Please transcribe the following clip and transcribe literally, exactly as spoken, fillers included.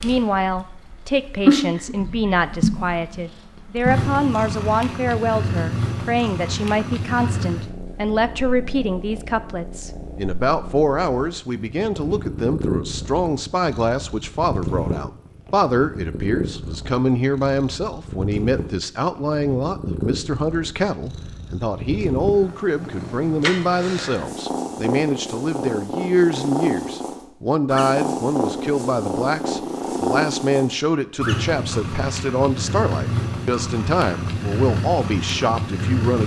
Meanwhile, take patience and be not disquieted." Thereupon Marzawan farewelled her, praying that she might be constant, and left her repeating these couplets. In about four hours, we began to look at them through a strong spyglass which Father brought out. Father, it appears, was coming here by himself when he met this outlying lot of Mister Hunter's cattle and thought he and old Crib could bring them in by themselves. They managed to live there years and years. One died, one was killed by the blacks. The last man showed it to the chaps that passed it on to Starlight. Just in time, or we'll all be shopped if you run